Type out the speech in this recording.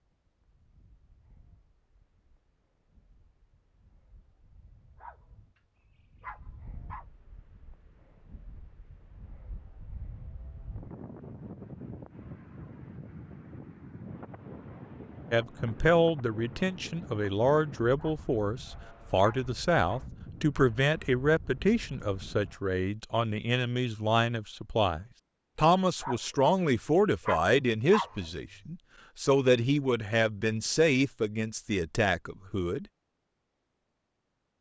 have compelled the retention of a large rebel force far to the south to prevent a repetition of such raids on the enemy's line of supplies. Thomas was strongly fortified in his position so that he would have been safe against the attack of Hood.